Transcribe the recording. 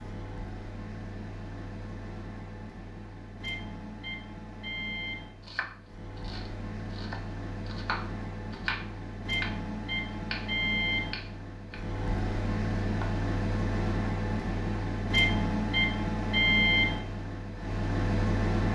(no speech)